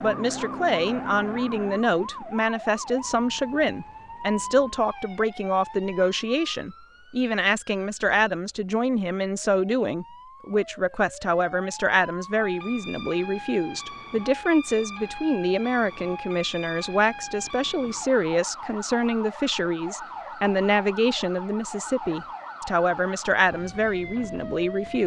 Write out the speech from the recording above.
But Mr. Clay, on reading the note, manifested some chagrin, and still talked of breaking off the negotiation, even asking Mr. Adams to join him in so doing, which request, however, Mr. Adams very reasonably refused. The differences between the American commissioners waxed especially serious concerning the fisheries and the navigation of the Mississippi. However, Mr. Adams very reasonably refused.